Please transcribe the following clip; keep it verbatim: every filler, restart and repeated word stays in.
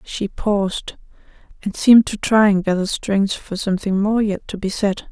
She paused, and seemed to try and gather strength for something more yet to be said.